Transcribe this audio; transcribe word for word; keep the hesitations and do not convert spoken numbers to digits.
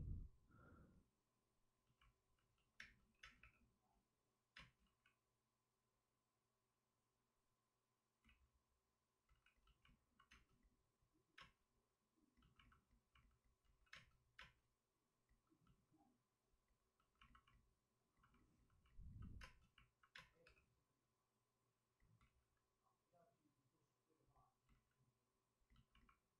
(no speech)